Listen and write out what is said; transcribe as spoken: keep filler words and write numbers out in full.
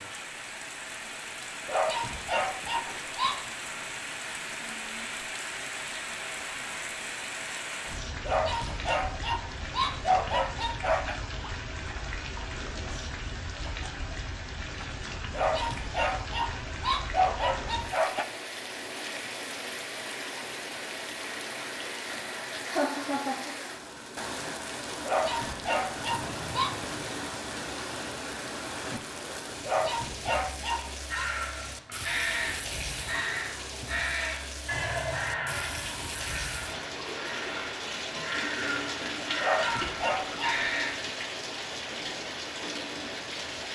(no speech)